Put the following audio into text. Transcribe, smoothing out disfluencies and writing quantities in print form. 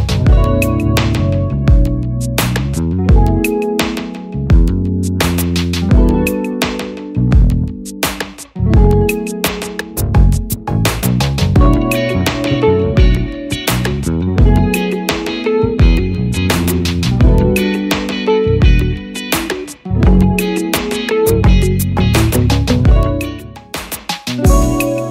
(no speech)